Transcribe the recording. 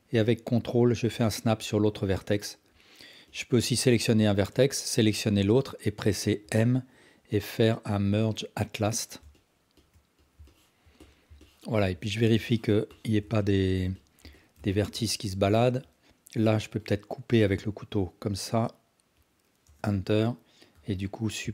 Et avec CTRL, je fais un snap sur l'autre vertex. Je peux aussi sélectionner un vertex, sélectionner l'autre et presser M et faire un Merge at Last. Voilà, et puis je vérifie qu'il n'y ait pas des vertices qui se baladent. Là, je peux peut-être couper avec le couteau comme ça. Enter. Et du coup,